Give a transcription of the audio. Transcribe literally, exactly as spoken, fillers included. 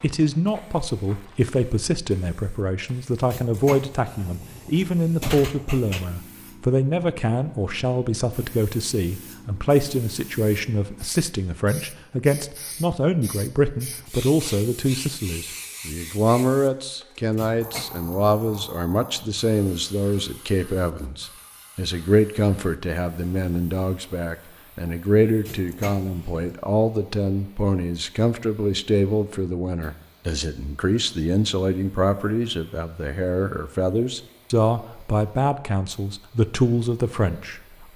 It is not possible, if they persist in their preparations, that I can avoid attacking them, even in the port of Palermo, for they never can or shall be suffered to go to sea, and placed in a situation of assisting the French against not only Great Britain, but also the two Sicilies. The agglomerates, Kenites, and lavas are much the same as those at Cape Evans. It's a great comfort to have the men and dogs back, and a greater to contemplate all the ten ponies comfortably stabled for the winter. Does it increase the insulating properties of the hair or feathers? Are, by bad counsels, the tools of the French.